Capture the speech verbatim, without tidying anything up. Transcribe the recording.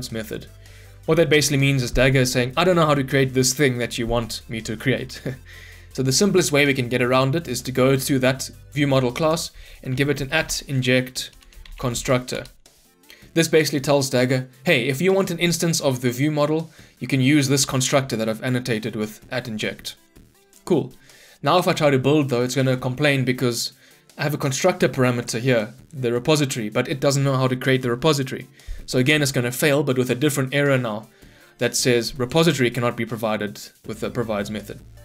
method. What that basically means is Dagger is saying, I don't know how to create this thing that you want me to create. So the simplest way we can get around it is to go to that viewModel class and give it an at inject constructor. This basically tells Dagger, hey, if you want an instance of the viewModel, you can use this constructor that I've annotated with at inject. Cool. Now if I try to build though, it's going to complain because I have a constructor parameter here, the repository, but it doesn't know how to create the repository. So again, it's going to fail, but with a different error now that says repository cannot be provided with the provides method.